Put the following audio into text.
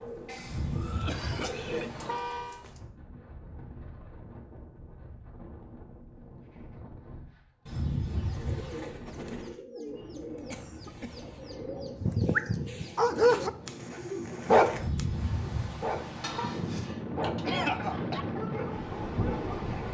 (no speech)